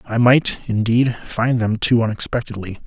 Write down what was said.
I might, indeed, find them too unexpectedly.